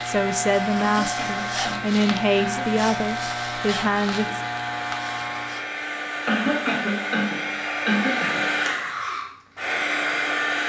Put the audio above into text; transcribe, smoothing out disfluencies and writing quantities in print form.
So said the master, and in haste the other, his hands